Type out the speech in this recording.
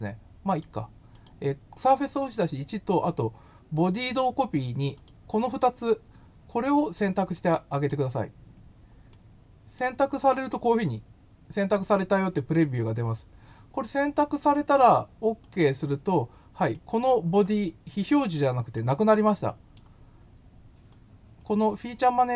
ね。まあいいか。サーフェス押し出し1と、あとボディドーコピー2、この2つ、これを選択してあげてください。選択されるとこういうふうに選択されたよってプレビューが出ます。これ選択されたら OK すると、はい、このボディ非表示じゃなくてなくなりました。このフィーチャーマネ